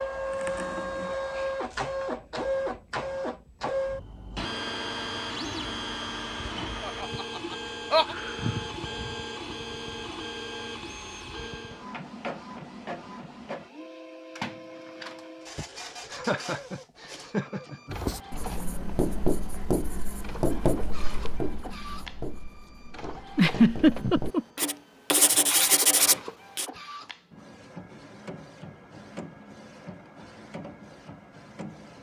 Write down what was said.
(no speech)